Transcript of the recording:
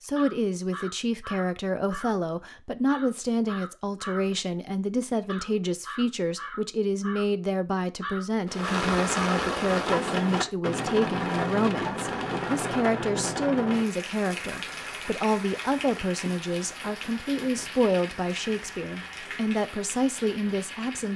So it is with the chief character Othello, but notwithstanding its alteration and the disadvantageous features which it is made thereby to present in comparison with the character from which it was taken in the romance, this character still remains a character, but all the other personages are completely spoiled by Shakespeare, and that precisely in this absence